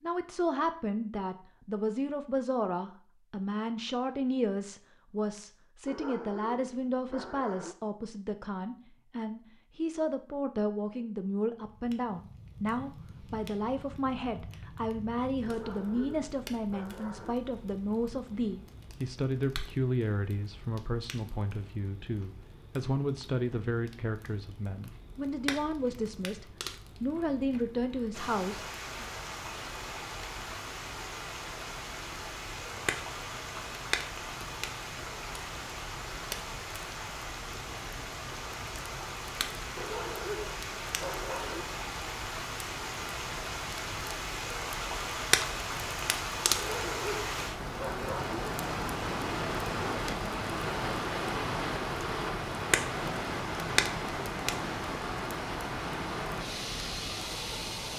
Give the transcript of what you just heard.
Now it so happened that the Wazir of Basora, a man short in years, was sitting at the lattice window of his palace opposite the Khan, and he saw the porter walking the mule up and down. Now, by the life of my head, I will marry her to the meanest of my men in spite of the nose of thee. He studied their peculiarities from a personal point of view, too, as one would study the varied characters of men. When the divan was dismissed, Nur al-Din returned to his house.